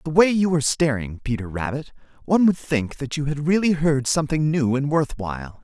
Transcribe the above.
The way you were staring, Peter Rabbit, one would think that you had really heard something new and worthwhile.